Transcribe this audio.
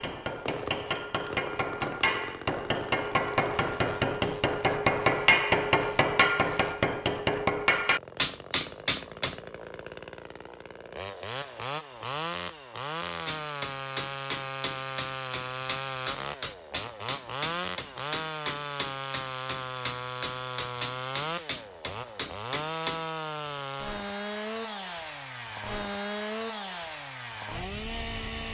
(no speech)